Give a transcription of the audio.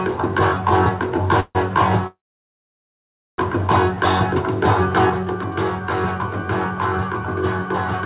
(no speech)